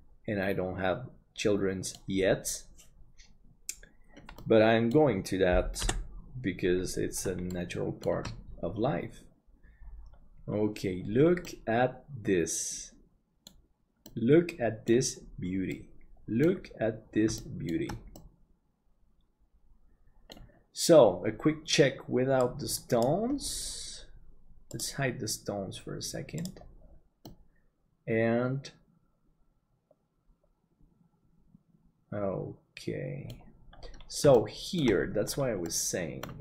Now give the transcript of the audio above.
and I don't have children's yet, but I'm going to that because it's a natural part of life. Okay, look at this. Look at this beauty. Look at this beauty. So a quick check without the stones. Let's hide the stones for a second. And okay, so here, that's why I was saying